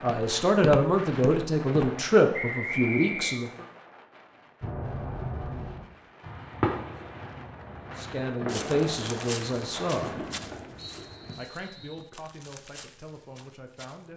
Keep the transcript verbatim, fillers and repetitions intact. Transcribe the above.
I started out a month ago to take a little trip of a few weeks, and the scanning the faces of those I saw. I cranked the old coffee mill type of telephone which I found,